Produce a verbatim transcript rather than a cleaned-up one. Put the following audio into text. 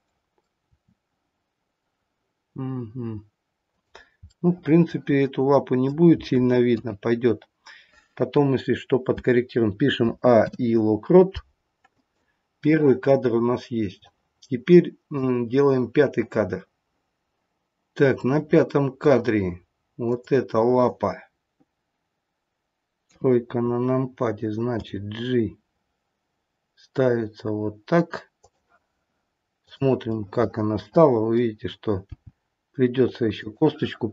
Угу. Ну, в принципе, эту лапу не будет сильно видно, пойдет. Потом, если что, подкорректируем. Пишем А и локрот. Первый кадр у нас есть. Теперь делаем пятый кадр. Так, на пятом кадре вот эта лапа. Тройка на нампаде, значит G. Ставится вот так. Смотрим, как она стала. Вы видите, что придется еще косточку